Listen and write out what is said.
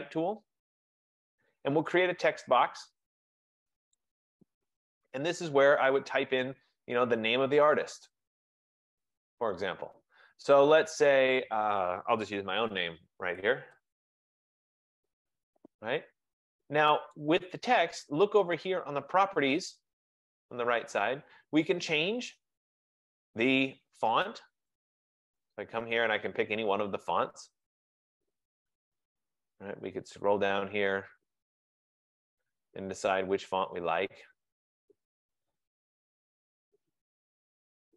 tool, and we'll create a text box. And this is where I would type in, you know, the name of the artist, for example. So let's say, I'll just use my own name right here, right? Now, with the text, look over here on the properties on the right side. We can change the font. So I come here and I can pick any one of the fonts. All right, we could scroll down here and decide which font we like.